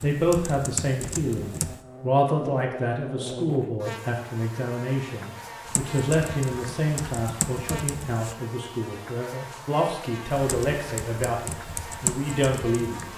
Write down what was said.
They both had the same feeling, rather like that of a schoolboy after an examination, which has left him in the same class or shut him out of the school forever. Pavlovsky told Alexei about it, and we don't believe it.